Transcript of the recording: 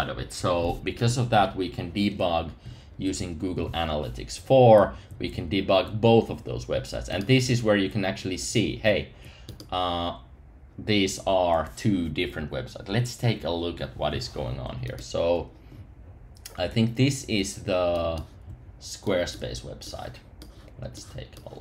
of it. So because of that, we can debug using Google Analytics 4. We can debug both of those websites. And this is where you can actually see, hey, these are two different websites. Let's take a look at what is going on here. So I think this is the Squarespace website. Let's take a look.